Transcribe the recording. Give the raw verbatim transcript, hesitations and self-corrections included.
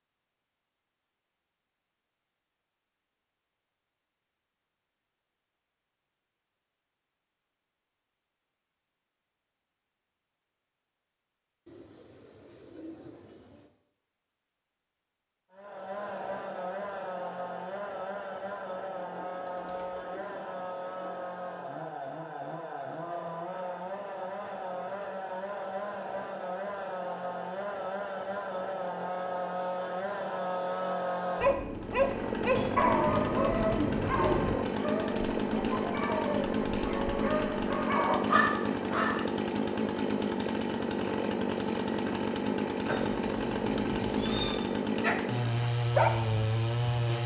(no speech)